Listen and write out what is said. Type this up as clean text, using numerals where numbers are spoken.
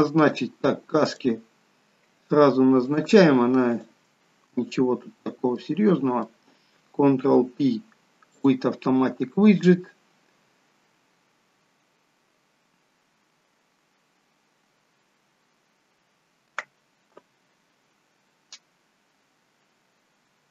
назначить так каски сразу назначаем, она ничего тут такого серьезного. Ctrl-P with Automatic Widget.